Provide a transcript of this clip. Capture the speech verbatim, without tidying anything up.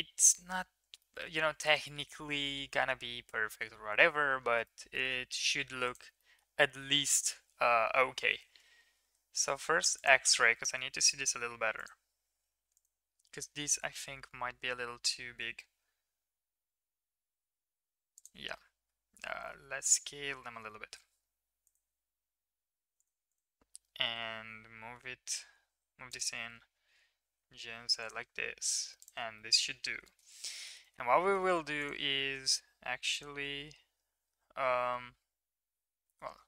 it's not, you know, technically gonna be perfect or whatever, but it should look at least uh, okay. So first X-ray, because I need to see this a little better, because this I think might be a little too big. Yeah, uh, let's scale them a little bit and move it, move this in just like this, and this should do. And what we will do is actually, um, well,